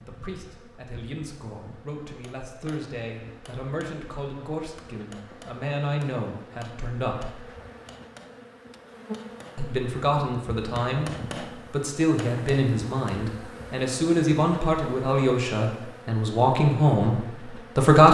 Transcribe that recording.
The priest at Ilynskoye wrote to me last Thursday that a merchant called Gorskin, a man I know, had turned up. Had been forgotten for the time, but still he had been in his mind, and as soon as Ivan parted with Alyosha and was walking home, the forgotten